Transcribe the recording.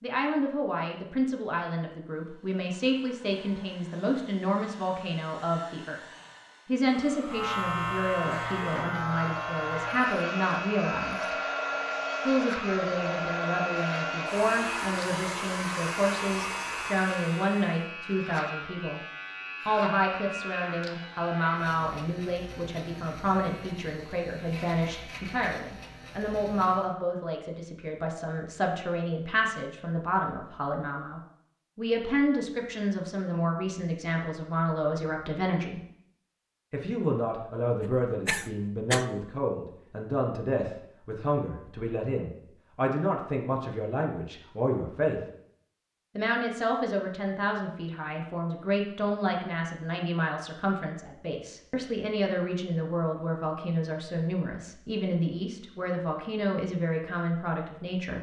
The island of Hawaii, the principal island of the group, we may safely say contains the most enormous volcano of the Earth. His anticipation of the burial of people under the mighty flow was happily not realized. Pools appeared in the level the night before, and the rivers changed their courses, drowning in one night 2,000 people. All the high cliffs surrounding Halemaumau and New Lake, which had become a prominent feature in the crater, had vanished entirely, and the molten lava of both lakes had disappeared by some subterranean passage from the bottom of Halemaumau. We append descriptions of some of the more recent examples of Mauna Loa's eruptive energy. If you will not allow the bird that is been benumbed with cold and done to death with hunger to be let in, I do not think much of your language or your faith. The mountain itself is over 10,000 feet high and forms a great dome-like mass of 90 miles circumference at base. Scarcely any other region in the world where volcanoes are so numerous. Even in the east, where the volcano is a very common product of nature,